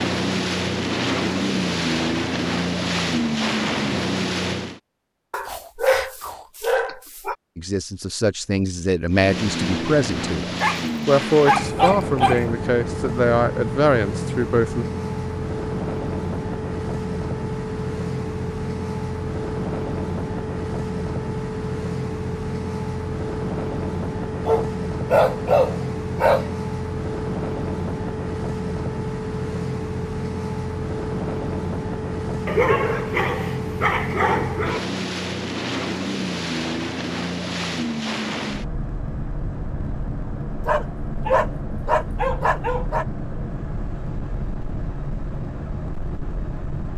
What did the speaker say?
Existence of such things as it imagines to be present to it. Wherefore it is far from being the case that they are at variance through both of them.